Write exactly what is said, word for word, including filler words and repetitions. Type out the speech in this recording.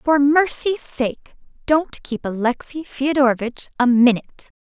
For mercy's sake, don't keep Alexei Fyodorovich a minute.